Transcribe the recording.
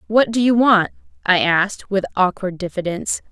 "What do you want?" I asked with awkward diffidence.